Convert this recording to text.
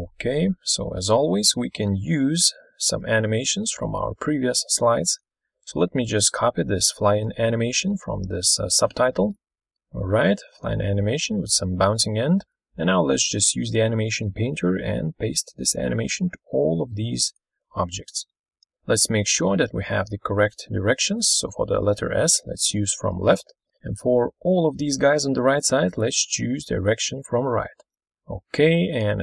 Okay, so as always, we can use some animations from our previous slides. So let me just copy this fly-in animation from this subtitle. Alright, fly-in animation with some bouncing end. And now let's just use the animation painter and paste this animation to all of these objects. Let's make sure that we have the correct directions. So for the letter S, let's use from left. And for all of these guys on the right side, let's choose direction from right. Okay, and